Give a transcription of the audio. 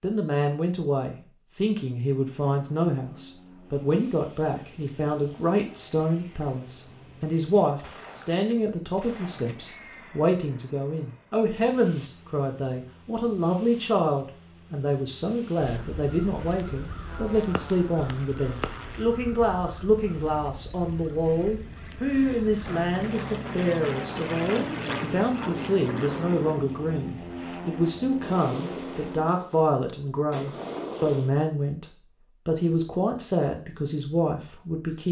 Then the man went away, thinking he would find no house; but when he got back he found a great stone palace, and his wife standing at the top of the steps, waiting to go in. "Oh, heavens!" cried they, "what a lovely child!" And they were so glad that they did not wake her, but let her sleep on in the bed. Looking glass on the wall, who in this land is the fairest of all? He found the sea was no longer green. It was still calm, but dark violet and grey. So the man went, but he was quite sad because his wife would be king.